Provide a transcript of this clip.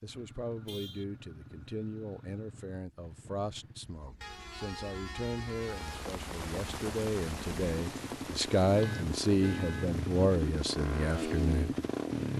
This was probably due to the continual interference of frost smoke. Since our return here, and especially yesterday and today, the sky and sea have been glorious in the afternoon.